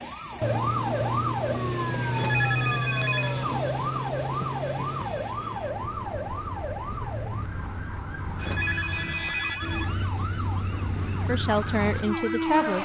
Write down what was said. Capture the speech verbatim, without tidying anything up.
For shelter into the traveler's